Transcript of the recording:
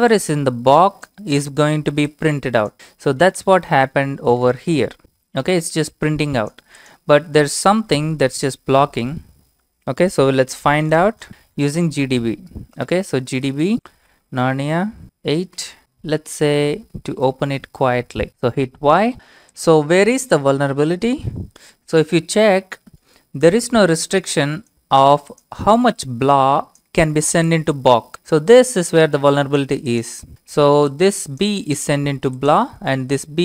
whatever is in the box is going to be printed out. So that's what happened over here. Okay, it's just printing out, but there's something that's just blocking. Okay, so let's find out using GDB. Okay, so GDB Narnia 8, let's say to open it quietly. So hit Y. So where is the vulnerability? So if you check, there is no restriction of how much blah can be sent into box. So this is where the vulnerability is. So this B is sent into blah and this B